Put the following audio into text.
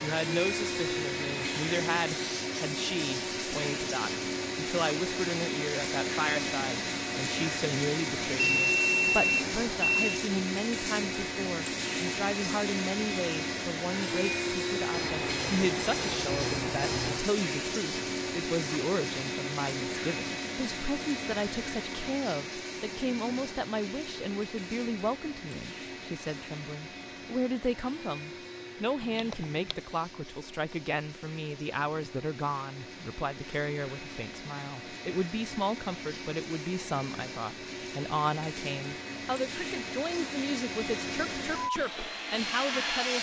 You had no suspicion of me, neither had she, pointing to Dot, until I whispered in her ear at that fireside, and she so nearly betrayed me. But, Bertha, I have seen him many times before, and striving hard in many ways for one great secret object. He made such a show of it that, to tell you the truth, it was the origin of my misgiving. His presents that I took such care of, that came almost at my wish and were severely welcome to me, she said, trembling. Where did they come from? No hand can make the clock which will strike again for me the hours that are gone, replied the carrier with a faint smile. It would be small comfort, but it would be some, I thought, and on I came. How the cricket joins the music with its chirp, chirp, chirp, and how the kettle